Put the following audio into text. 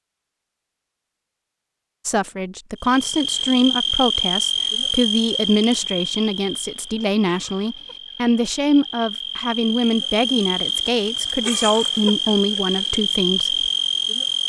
Suffrage, the constant stream of protests to the administration against its delay nationally, and the shame of having women begging at its gates could result in only one of two things: